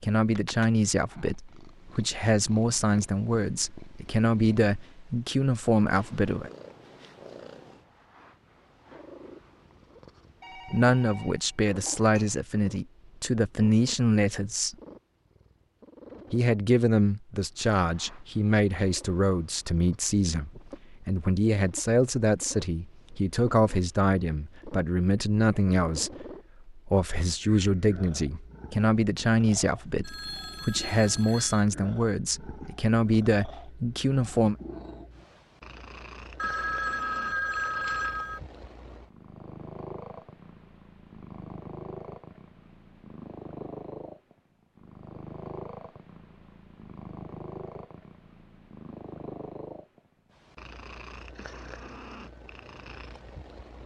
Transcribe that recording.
cannot be the Chinese alphabet, which has more signs than words. It cannot be the cuneiform alphabet, none of which bear the slightest affinity to the Phoenician letters. He had given them this charge. He made haste to Rhodes to meet Caesar, and when he had sailed to that city, he took off his diadem, but remitted nothing else of his usual dignity. It cannot be the Chinese alphabet, which has more signs than words. It cannot be the cuneiform.